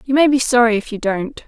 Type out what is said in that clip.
You may be sorry if you don't.